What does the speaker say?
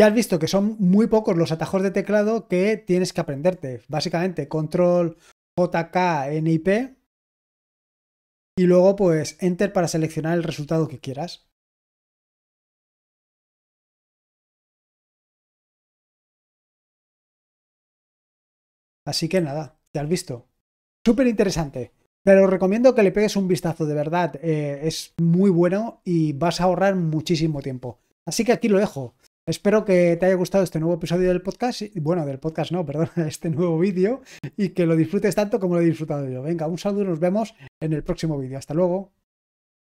Ya has visto que son muy pocos los atajos de teclado que tienes que aprenderte. Básicamente, control JK NIP y luego pues Enter para seleccionar el resultado que quieras. Así que nada, ya has visto. Súper interesante. Te lo recomiendo que le pegues un vistazo, de verdad. Es muy bueno y vas a ahorrar muchísimo tiempo. Así que aquí lo dejo. Espero que te haya gustado este nuevo episodio del podcast. Bueno, del podcast no, perdón, este nuevo vídeo. Y que lo disfrutes tanto como lo he disfrutado yo. Venga, un saludo y nos vemos en el próximo vídeo. Hasta luego.